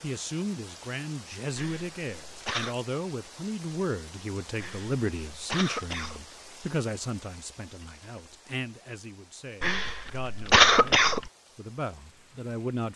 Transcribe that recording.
He assumed his grand Jesuitic air, and although with honeyed word he would take the liberty of censuring me, because I sometimes spent a night out, and, as he would say, God knows where, with a bow that I would not